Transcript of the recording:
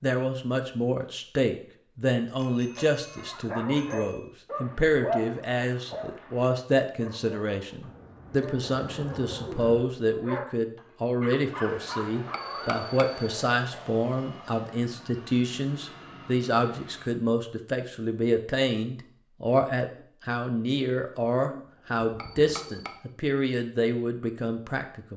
There was much more at stake than only justice to the negroes, imperative as was that consideration. The presumption to suppose that we could already foresee by what precise form of institutions these objects could most effectually be attained, or at how near or how distant a period they would become practicable,